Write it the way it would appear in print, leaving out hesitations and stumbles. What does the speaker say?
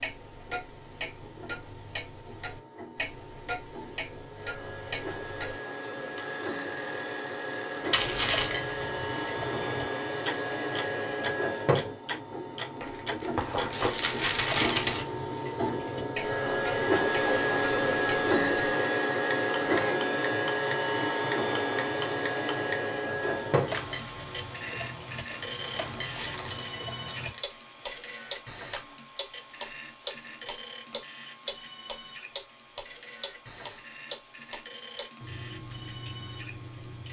(no speech)